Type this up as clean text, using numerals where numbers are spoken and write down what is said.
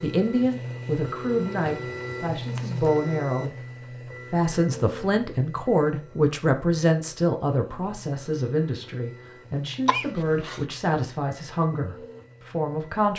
The Indian, with a crude knife, fashions his bow and arrow, fastens the flint and cord, which represent still other processes of industry, and shoots the bird which satisfies his hunger. Form of contract.